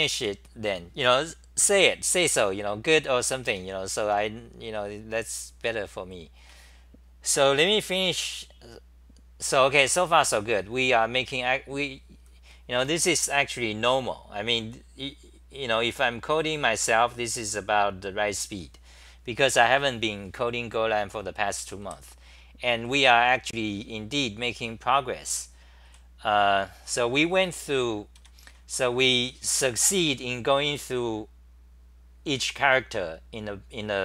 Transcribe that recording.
finish it then, say it, say so, good or something, so that's better for me. So let me finish. So okay, so far so good. We are making, this is actually normal. I mean, if I'm coding myself, this is about the right speed, because I haven't been coding Golang for the past 2 months, and we are actually indeed making progress. So we succeed in going through each character in a